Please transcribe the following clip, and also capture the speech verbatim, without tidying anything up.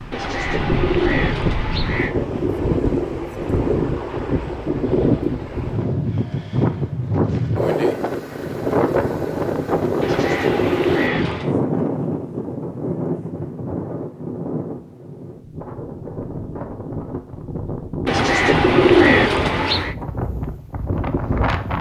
(no speech)